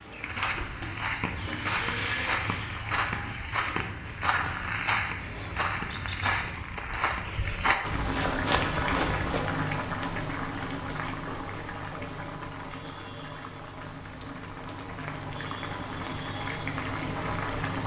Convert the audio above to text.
(no speech)